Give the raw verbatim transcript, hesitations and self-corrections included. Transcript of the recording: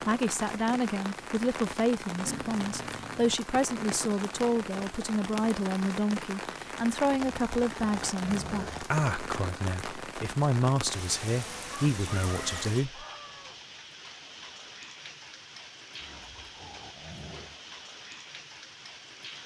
Maggie sat down again, with little faith in this promise, though she presently saw the tall girl putting a bridle on the donkey and throwing a couple of bags on his back. "Ah," cried Nell, "if my master was here, he would know what to do."